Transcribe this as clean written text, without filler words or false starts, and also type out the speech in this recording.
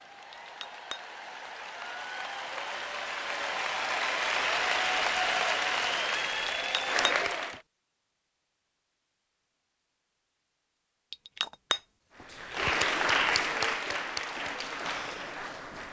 (no speech)